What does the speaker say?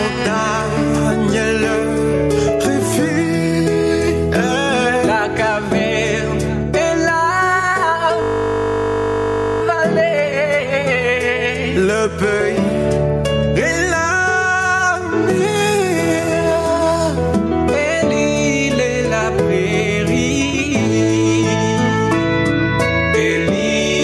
(no speech)